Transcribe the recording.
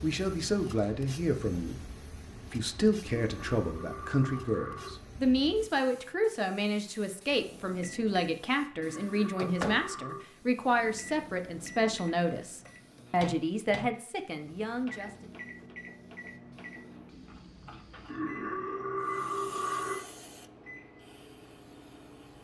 We shall be so glad to hear from you, if you still care to trouble about country girls. The means by which Crusoe managed to escape from his two-legged captors and rejoin his master requires separate and special notice. Tragedies that had sickened young Justin.